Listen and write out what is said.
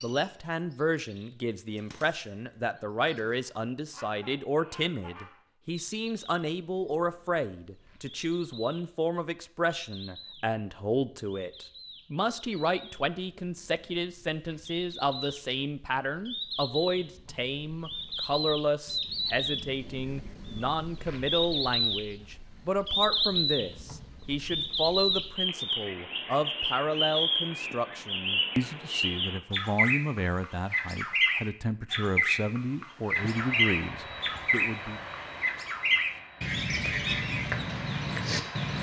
The left-hand version gives the impression that the writer is undecided or timid. He seems unable or afraid to choose one form of expression and hold to it. Must he write 20 consecutive sentences of the same pattern? Avoid tame, colorless, hesitating, non-committal language. But apart from this, he should follow the principle of parallel construction. Easy to see that if a volume of air at that height had a temperature of 70 or 80 degrees, it would be